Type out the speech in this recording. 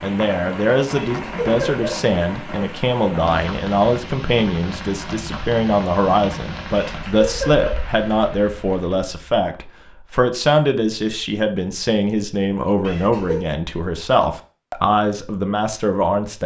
And there's the desert of sand and a camel dying and all his companions just disappearing on the horizon. But the slip had not therefore the less effect, for it sounded as if she had been saying his name over and over again to herself. Eyes of the Master of Arnstead